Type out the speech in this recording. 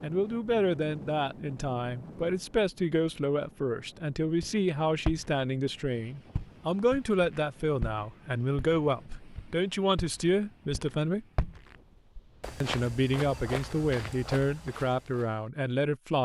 and we'll do better than that in time, but it's best to go slow at first until we see how she's standing the strain. I'm going to let that fill now, and we'll go up. Don't you want to steer, Mr. Fenwick? Intention of beating up against the wind, he turned the craft around and let it fly